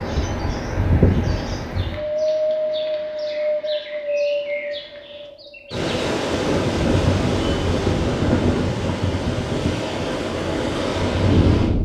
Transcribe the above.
(no speech)